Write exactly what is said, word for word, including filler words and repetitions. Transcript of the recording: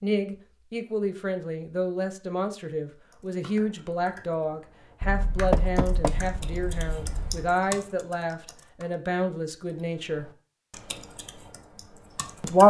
Nig, equally friendly, though less demonstrative, was a huge black dog, half bloodhound and half deerhound, with eyes that laughed and a boundless good nature. Why